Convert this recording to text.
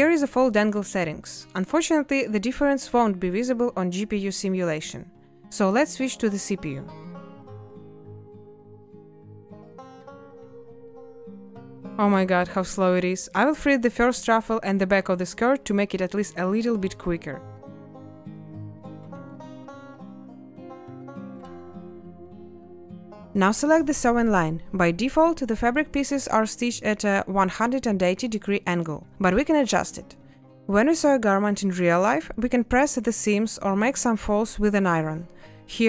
Here is a full dangle settings. Unfortunately, the difference won't be visible on GPU simulation. So let's switch to the CPU. Oh my god, how slow it is. I will free the first ruffle and the back of the skirt to make it at least a little bit quicker. Now select the sewing line. By default, the fabric pieces are stitched at a 180-degree angle, but we can adjust it. When we sew a garment in real life, we can press at the seams or make some folds with an iron. Here